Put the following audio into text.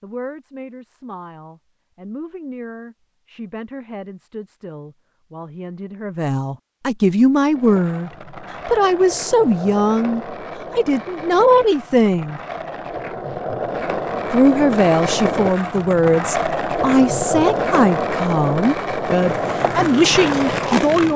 The words made her smile, and moving nearer, she bent her head and stood still while he undid her veil. "I give you my word, but I was so young, I didn't know anything." Through her veil she formed the words, "I said I'd come," and wishing with all your